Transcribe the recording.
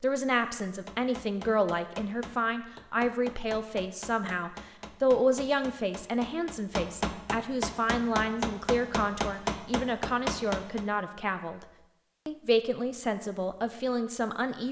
There was an absence of anything girl-like in her fine, ivory-pale face somehow, though it was a young face and a handsome face, at whose fine lines and clear contour even a connoisseur could not have cavilled. Vacantly sensible of feeling some uneasiness